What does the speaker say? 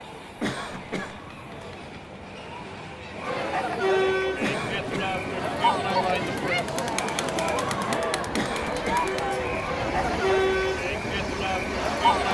(no speech)